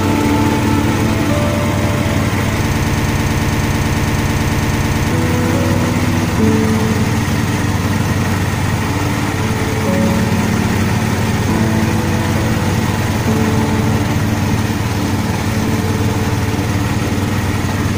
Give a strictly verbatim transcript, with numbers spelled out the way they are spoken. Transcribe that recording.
(no speech)